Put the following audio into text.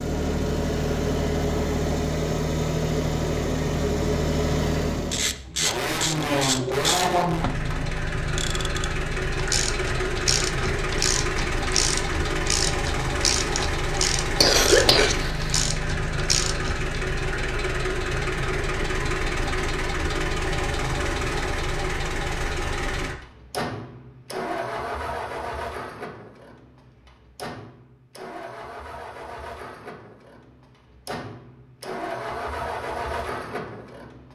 (no speech)